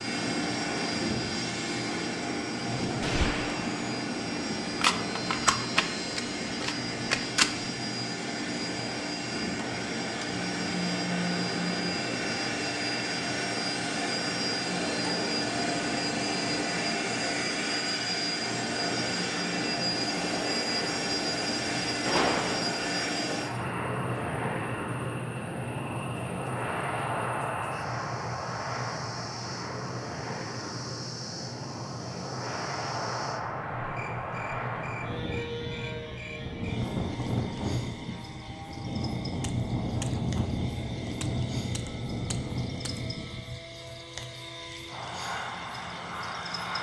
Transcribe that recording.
(no speech)